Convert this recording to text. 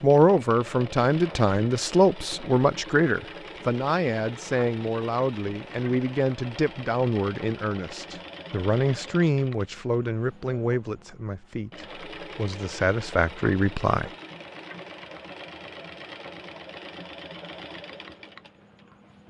Moreover, from time to time, the slopes were much greater. The naiad sang more loudly, and we began to dip downward in earnest. The running stream, which flowed in rippling wavelets at my feet, was the satisfactory reply.